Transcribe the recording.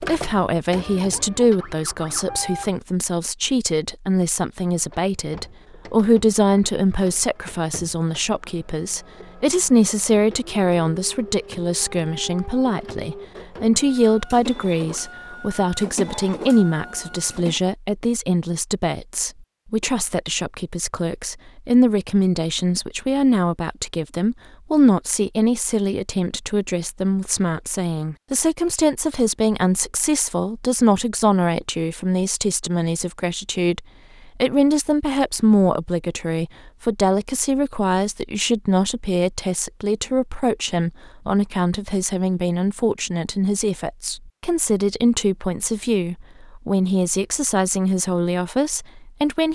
If, however, he has to do with those gossips who think themselves cheated unless something is abated, or who design to impose sacrifices on the shopkeepers, it is necessary to carry on this ridiculous skirmishing politely, and to yield by degrees, without exhibiting any marks of displeasure at these endless debates. We trust that the shopkeepers' clerks, in the recommendations which we are now about to give them, will not see any silly attempt to address them with smart saying. The circumstance of his being unsuccessful does not exonerate you from these testimonies of gratitude. It renders them perhaps more obligatory, for delicacy requires that you should not appear tacitly to reproach him on account of his having been unfortunate in his efforts. Considered in 2 points of view, when he is exercising his holy office, and when